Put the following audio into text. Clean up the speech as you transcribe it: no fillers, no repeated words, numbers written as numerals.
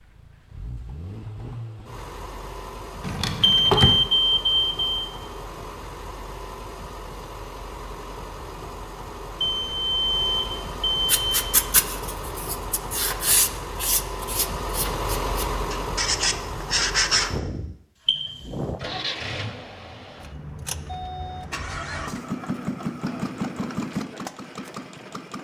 (no speech)